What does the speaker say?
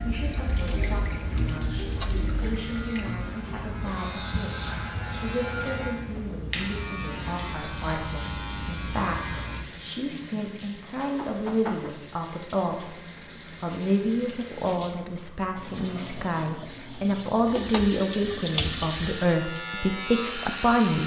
She stood entirely oblivious of it all, oblivious of all that was passing in the sky, and of all the daily awakening of the earth be fixed upon me